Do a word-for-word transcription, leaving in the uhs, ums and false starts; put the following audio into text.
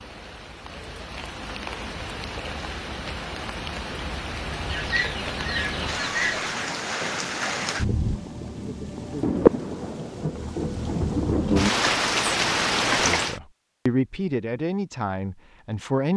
Be repeated at any time and for any